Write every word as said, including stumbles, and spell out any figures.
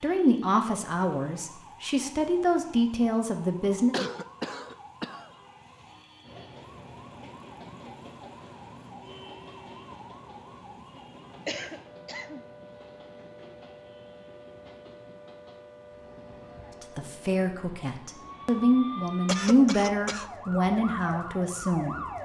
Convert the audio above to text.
During the office hours, she studied those details of the business. The fair coquette. The living woman knew better when and how to assume.